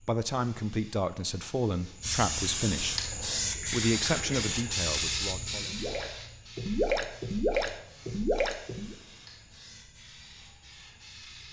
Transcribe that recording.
By the time complete darkness had fallen, the trap was finished, with the exception of a detail which Rod followed.